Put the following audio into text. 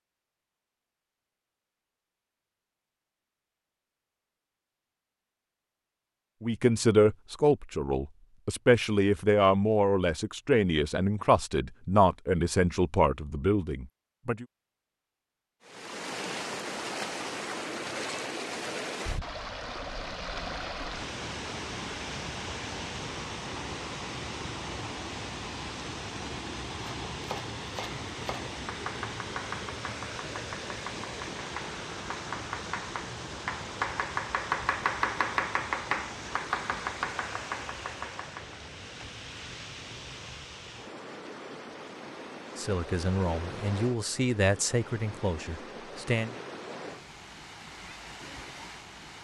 We consider sculptural, especially if they are more or less extraneous and encrusted, not an essential part of the building. But basilicas in Rome, and you will see that sacred enclosure stand